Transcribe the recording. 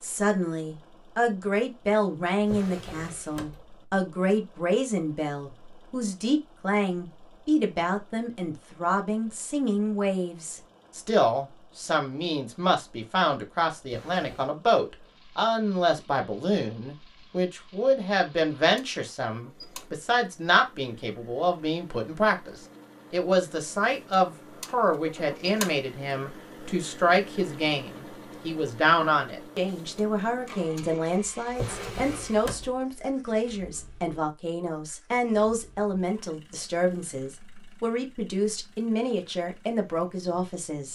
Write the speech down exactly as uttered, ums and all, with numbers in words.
Suddenly, a great bell rang in the castle, a great brazen bell, whose deep clang beat about them in throbbing, singing waves. Still, some means must be found to cross the Atlantic on a boat, unless by balloon, which would have been venturesome, besides not being capable of being put in practice. It was the sight of her which had animated him to strike his game. He was down on it. There were hurricanes and landslides and snowstorms and glaciers and volcanoes, and those elemental disturbances were reproduced in miniature in the brokers' offices.